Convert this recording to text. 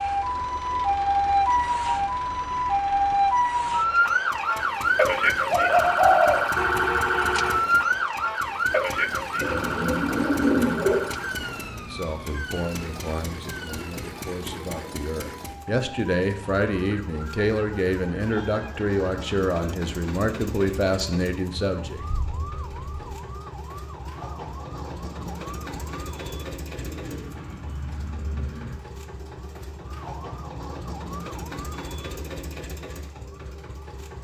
Self-informed inquiries of the course about the Earth. Yesterday, Friday evening, Taylor gave an introductory lecture on his remarkably fascinating subject.